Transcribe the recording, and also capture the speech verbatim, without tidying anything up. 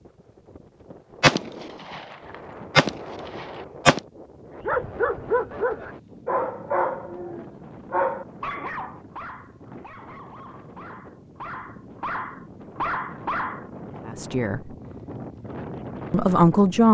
Last year of Uncle John.